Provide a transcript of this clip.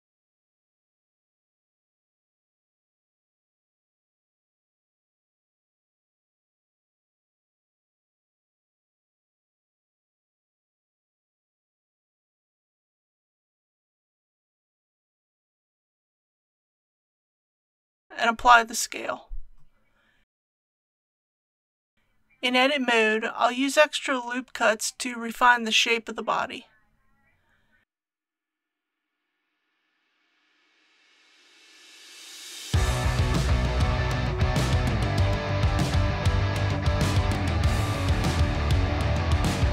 And apply the scale. In edit mode, I'll use extra loop cuts to refine the shape of the body.